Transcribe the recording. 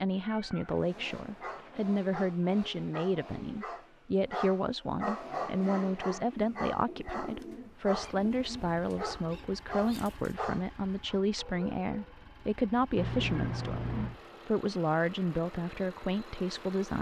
any house near the lakeshore, had never heard mention made of any, yet here was one, and one which was evidently occupied, for a slender spiral of smoke was curling upward from it on the chilly spring air. It could not be a fisherman's dwelling, for it was large and built after a quaint, tasteful design.